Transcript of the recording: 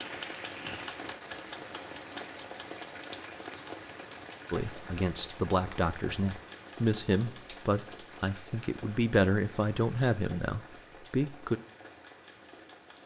Against the Black Doctor's neck. Miss him, but I think it would be better if I don't have him now. Be good.